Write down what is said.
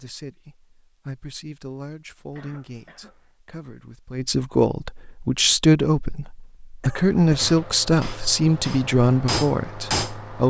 the city, I perceived a large folding gate, covered with plates of gold, which stood open. A curtain of silk stuff seemed to be drawn before it. A